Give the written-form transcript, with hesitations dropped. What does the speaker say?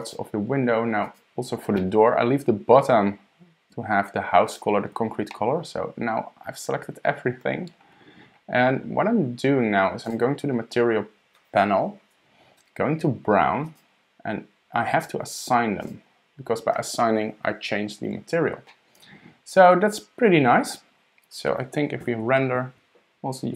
of the window. Now also for the door, I leave the bottom to have the house color, the concrete color. So now I've selected everything. And what I'm doing now is I'm going to the material panel, going to brown, and I have to assign them, because by assigning I change the material. So that's pretty nice. So I think if we render, also you